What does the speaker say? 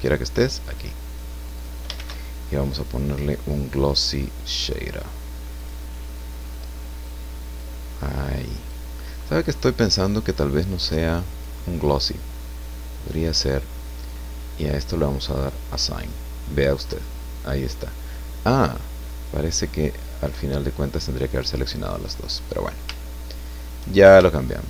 quiera que estés, aquí. Y vamos a ponerle un glossy shader. Ahí. ¿Sabe que estoy pensando que tal vez no sea un glossy? Podría ser. Y a esto le vamos a dar assign. Vea usted. Ahí está. Ah, parece que al final de cuentas tendría que haber seleccionado las dos. Pero bueno. Ya lo cambiamos.